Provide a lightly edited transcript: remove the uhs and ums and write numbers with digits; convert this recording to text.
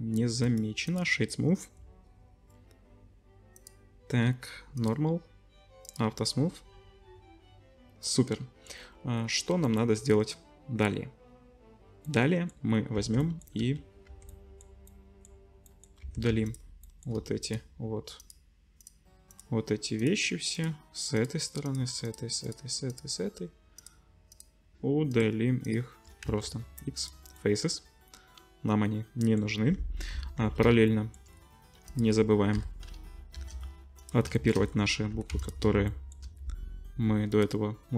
Не замечено. Shades Move. Так, Normal. Автосмув. Супер. Что нам надо сделать далее? Далее мы возьмем и удалим вот эти вещи все. С этой стороны, с этой. Удалим их просто. X Faces. Нам они не нужны. Параллельно не забываем откопировать наши буквы, которые мы до этого